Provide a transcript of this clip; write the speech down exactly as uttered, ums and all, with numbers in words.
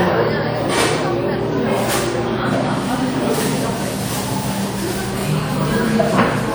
(no speech)